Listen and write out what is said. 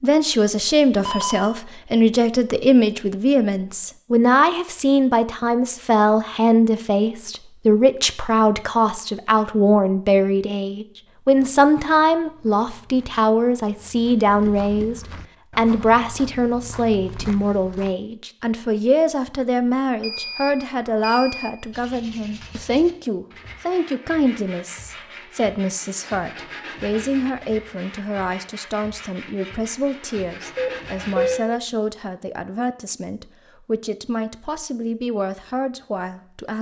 Then she was ashamed of herself and rejected the image with vehemence. When I have seen by time's fell hand effaced the rich proud cost of outworn buried age, when sometime lofty towers I see down raised, and brass eternal slave to mortal rage. And for years after their marriage, Herd had allowed her to govern him. Thank you, kindly miss, said Mrs. Herd, raising her apron to her eyes to staunch some irrepressible tears, as Marcella showed her the advertisement, which it might possibly be worth Herd's while to